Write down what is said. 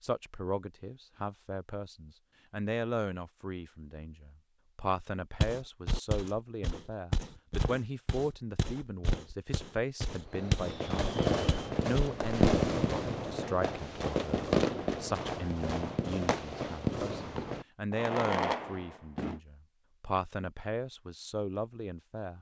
Such prerogatives have fair persons, and they alone are free from danger. Parthenopaeus was so lovely and fair that when he fought in the Theban wars, if his face had been by chance, no enemy could strike him to her. Such immunities have persons, and they alone are free from danger. Parthenopaeus was so lovely and fair